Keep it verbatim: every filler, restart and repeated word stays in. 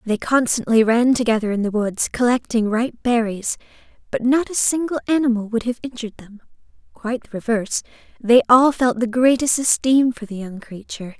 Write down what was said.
They constantly ran together in the woods, collecting ripe berries, but not a single animal would have injured them. Quite the reverse, they all felt the greatest esteem for the young creature.